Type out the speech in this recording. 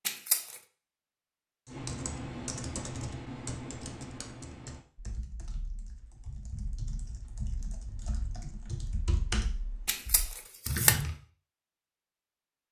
(no speech)